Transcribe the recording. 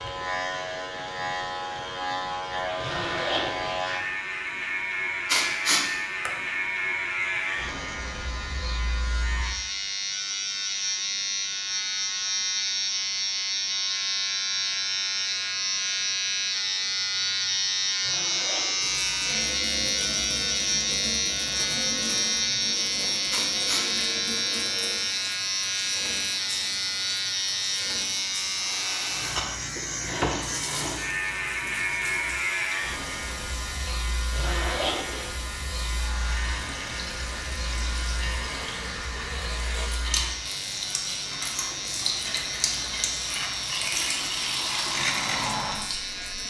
(no speech)